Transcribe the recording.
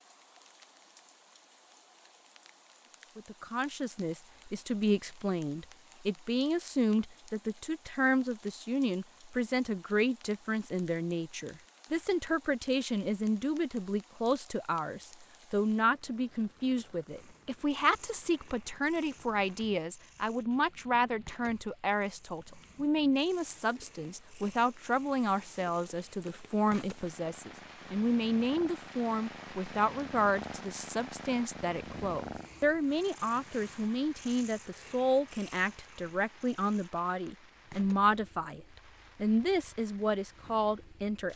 With the consciousness is to be explained, it being assumed that the two terms of this union present a great difference in their nature. This interpretation is indubitably close to ours, though not to be confused with it. If we had to seek paternity for ideas, I would much rather turn to Aristotle. We may name a substance without troubling ourselves as to the form it possesses, and we may name the form without regard to the substance that it clothes. There are many authors who maintain that the soul can act directly on the body and modify it, and this is what is called interaction.